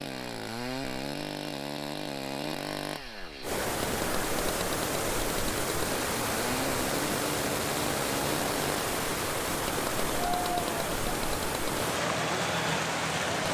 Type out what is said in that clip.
(no speech)